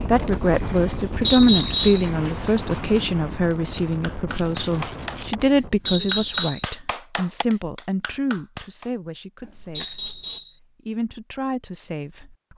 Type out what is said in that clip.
That regret was the predominant feeling on the first occasion of her receiving a proposal. She did it because it was right, and simple and true to save where she could save, even to try to save.